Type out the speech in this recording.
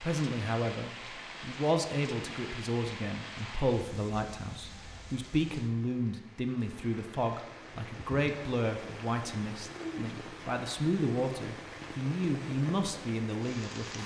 Presently, however, he was able to grip his oars again and pull for the lighthouse, whose beacon loomed dimly through the fog like a great blur of whiter mist, and by the smoother water he knew he must be in the lee of Little